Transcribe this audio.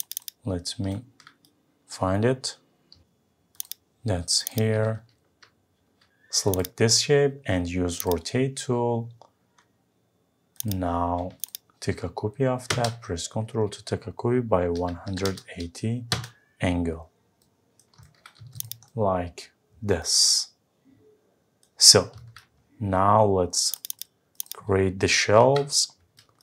Let me find it. That's here. Select this shape and use rotate tool. Now take a copy of that, press Ctrl to take a copy by 180 angle, like this. So now let's create the shelves.